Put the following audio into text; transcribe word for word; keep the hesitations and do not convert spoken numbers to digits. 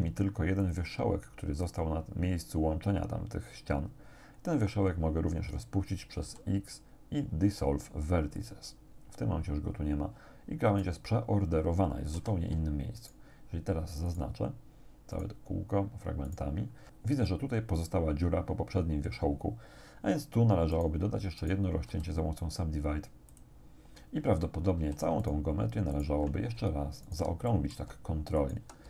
mi tylko jeden wierzchołek, który został na miejscu łączenia tamtych ścian. Ten wierzchołek mogę również rozpuścić przez X i Dissolve Vertices. W tym momencie już go tu nie ma i gałęź jest przeorderowana, jest w zupełnie innym miejscu. Jeżeli teraz zaznaczę całe to kółko fragmentami, widzę, że tutaj pozostała dziura po poprzednim wierzchołku, a więc tu należałoby dodać jeszcze jedno rozcięcie za pomocą Subdivide i prawdopodobnie całą tą geometrię należałoby jeszcze raz zaokrąglić tak kontrolnie.